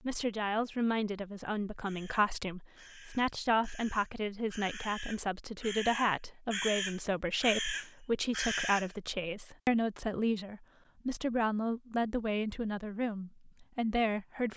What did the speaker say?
Mr. Giles, reminded of his unbecoming costume, snatched off and pocketed his nightcap and substituted a hat, of grave and sober shape, which he took out of the chaise. Their notes at leisure, Mr. Brownlow led the way into another room, and there heard